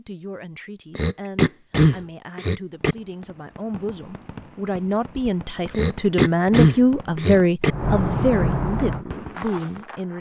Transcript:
to your entreaties, and I may add to the pleadings of my own bosom, would I not be entitled to demand of you a very little boon in return?